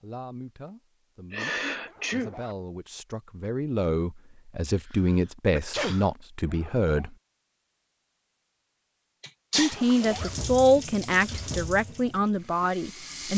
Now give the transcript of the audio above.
La Muta, the moot, was a bell which struck very low, as if doing its best not to be heard. Maintained that the soul can act directly on the body, and